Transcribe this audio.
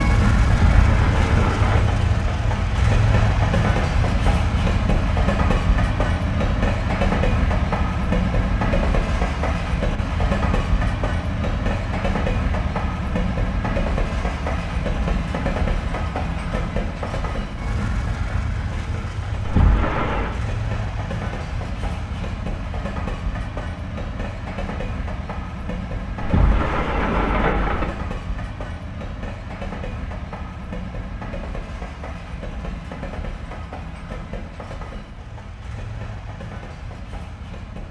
(no speech)